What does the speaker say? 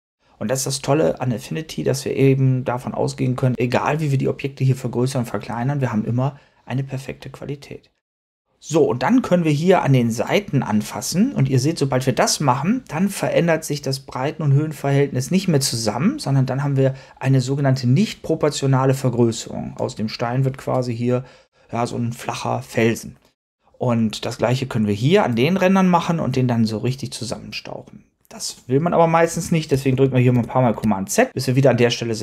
Und das ist das Tolle an Affinity, dass wir eben davon ausgehen können, egal wie wir die Objekte hier vergrößern und verkleinern, wir haben immer eine perfekte Qualität. So, und dann können wir hier an den Seiten anfassen und ihr seht, sobald wir das machen, dann verändert sich das Breiten- und Höhenverhältnis nicht mehr zusammen, sondern dann haben wir eine sogenannte nicht proportionale Vergrößerung. Aus dem Stein wird quasi hier ja, so ein flacher Felsen. Und das gleiche können wir hier an den Rändern machen und den dann so richtig zusammenstauchen. Das will man aber meistens nicht, deswegen drücken wir hier mal ein paar Mal Command Z, bis wir wieder an der Stelle sind.